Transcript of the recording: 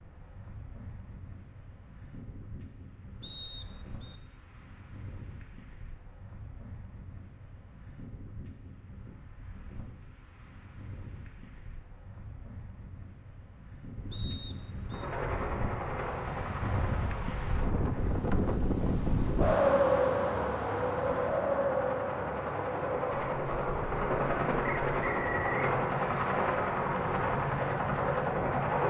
(no speech)